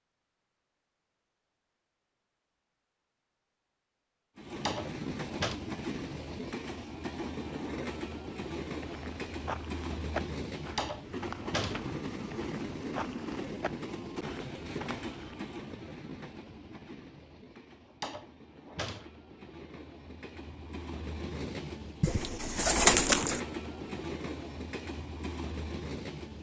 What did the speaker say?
(no speech)